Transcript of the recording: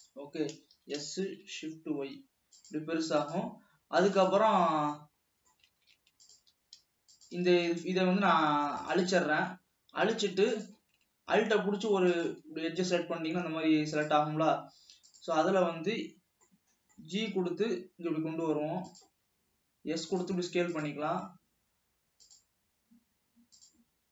Okay, S shift Y இப்படி பெருசாகும். அதுக்கப்புறம் இதை வந்து நான் அழிச்சிடுறேன். அழிச்சிட்டு அல்ட்டை பிடிச்சி ஒரு எட்ஜை செலக்ட் பண்ணிட்டீங்கன்னா அந்த மாதிரி செலக்ட் ஆகுங்களா. ஸோ அதில் வந்து ஜி கொடுத்து இங்கே இப்படி கொண்டு வருவோம். எஸ் கொடுத்து இப்படி ஸ்கேல் பண்ணிக்கலாம்.